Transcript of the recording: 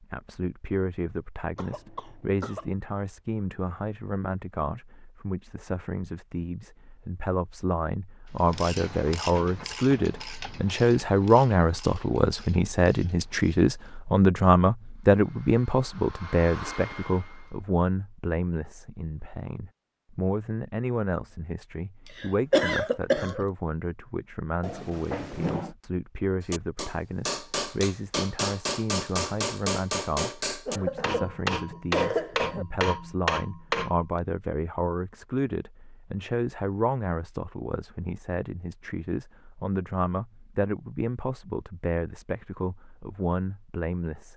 absolute purity of the protagonist raises the entire scheme to a height of romantic art from which the sufferings of Thebes and Pelops' line are by their very horror excluded, and shows how wrong Aristotle was when he said in his treatise on the drama that it would be impossible to bear the spectacle of one blameless in pain. More than anyone else in history, he wakes in us that temper of wonder to which romance always appeals. Absolute purity of the protagonist raises the entire scheme to a height of romantic art from which the sufferings of Thebes and Pelops' line are by their very horror excluded, and shows how wrong Aristotle was when he said in his treatise on the drama that it would be impossible to bear the spectacle of one blameless